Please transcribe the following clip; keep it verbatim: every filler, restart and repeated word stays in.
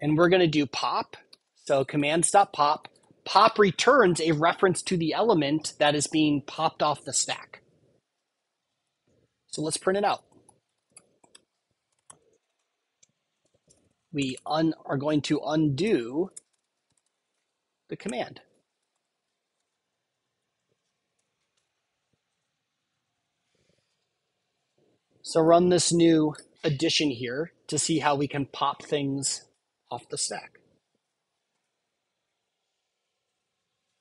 and we're going to do pop. So commands.pop. Pop returns a reference to the element that is being popped off the stack. So let's print it out. We un are going to undo the command. So run this new addition here to see how we can pop things off the stack.